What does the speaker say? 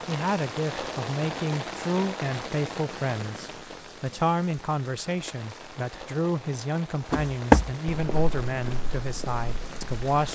He had a gift of making true and faithful friends, a charm in conversation that drew his young companions and even older men to his side.